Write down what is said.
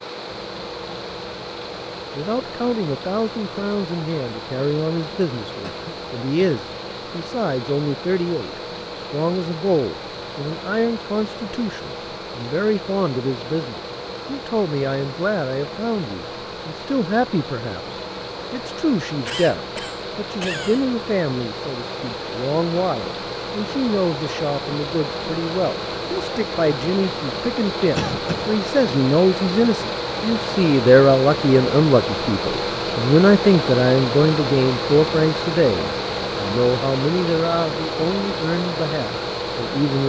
without counting 1,000 crowns in hand to carry on his business with, and he is, besides, only 38, strong as a bull, with an iron constitution, and very fond of his business. You told me I am glad I have found you, and still happy perhaps. It's true she's deaf, but she has been in the family, so to speak, a long while, and she knows the shop and the goods pretty well. He'll stick by Jimmy through thick and thin, for he says he knows he's innocent. You see, there are lucky and unlucky people, and when I think that I am going to gain 4 francs a day, I know how many there are who only earn the half, or even